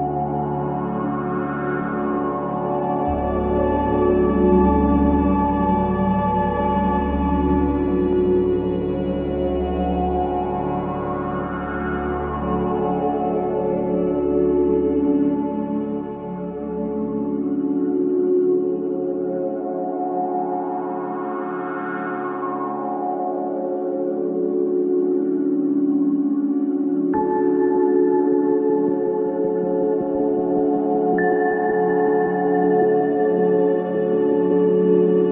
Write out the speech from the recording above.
(no speech)